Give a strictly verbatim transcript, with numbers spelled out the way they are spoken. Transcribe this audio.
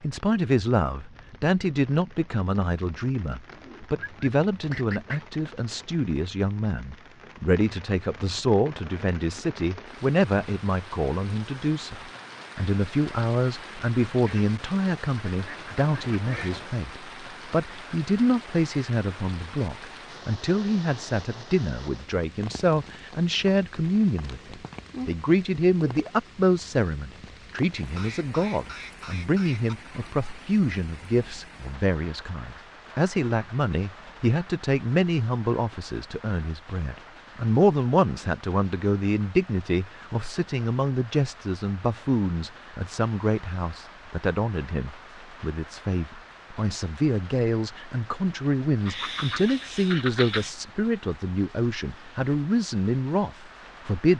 In spite of his love, Dante did not become an idle dreamer, but developed into an active and studious young man, ready to take up the sword to defend his city whenever it might call on him to do so. And in a few hours, and before the entire company, Dante met his fate. But he did not place his head upon the block until he had sat at dinner with Drake himself and shared communion with him. They greeted him with the utmost ceremony, treating him as a god, and bringing him a profusion of gifts of various kinds. As he lacked money, he had to take many humble offices to earn his bread, and more than once had to undergo the indignity of sitting among the jesters and buffoons at some great house that had honoured him with its favour by severe gales and contrary winds, until it seemed as though the spirit of the new ocean had arisen in wrath, forbid